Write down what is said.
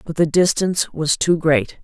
but the distance was too great.